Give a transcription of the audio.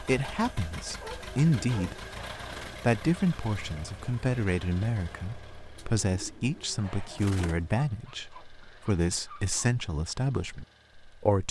It happens, indeed, that different portions of Confederated America possess each some peculiar advantage for this essential establishment, or